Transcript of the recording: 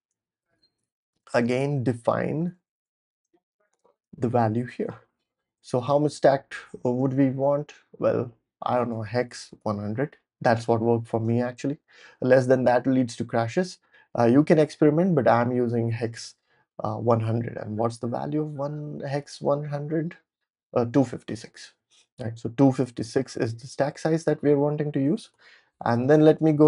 again define the value here. So how much stacked would we want? Well, I don't know, hex 100. That's what worked for me actually. Less than that leads to crashes. You can experiment, but I'm using hex 100. And what's the value of hex 100? 256. Right, so 256 is the stack size that we're wanting to use. And then let me go